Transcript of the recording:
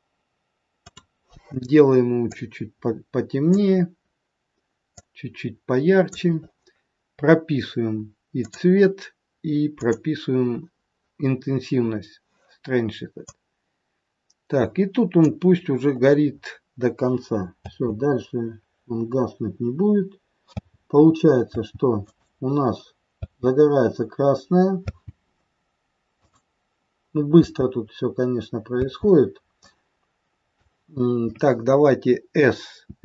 Делаем его чуть-чуть потемнее, чуть-чуть поярче. Прописываем и цвет, и прописываем интенсивность. Strange Effect. Так, и тут он пусть уже горит до конца. Все, дальше он гаснуть не будет. Получается, что у нас загорается красная. Ну, быстро тут все, конечно, происходит. Так, давайте S